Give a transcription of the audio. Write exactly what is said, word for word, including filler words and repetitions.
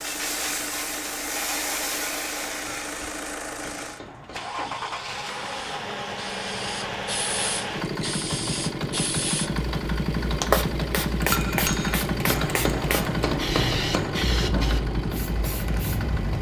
(no speech)